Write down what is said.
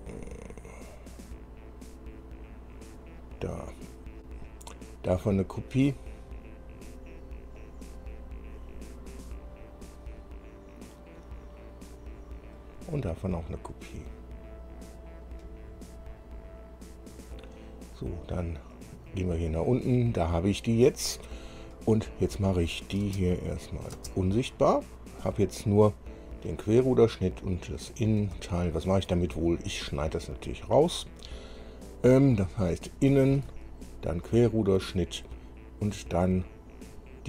Da. Davon eine Kopie. Und davon auch eine Kopie. So, dann gehen wir hier nach unten. Da habe ich die jetzt. Und jetzt mache ich die hier erstmal unsichtbar. Habe jetzt nur den Querruderschnitt und das Innenteil. Was mache ich damit wohl? Ich schneide das natürlich raus. Das heißt innen, dann Querruderschnitt und dann